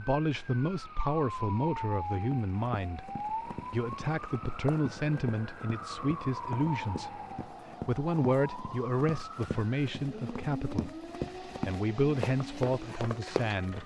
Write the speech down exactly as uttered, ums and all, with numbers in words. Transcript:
abolish the most powerful motor of the human mind. You attack the paternal sentiment in its sweetest illusions. With one word, you arrest the formation of capital, and we build henceforth upon the sand